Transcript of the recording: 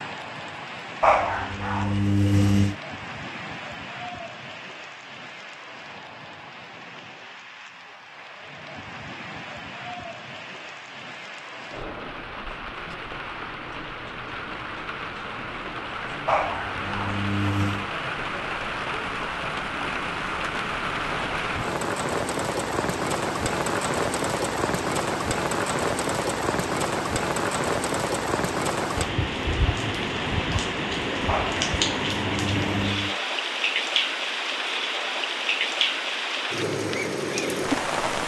(no speech)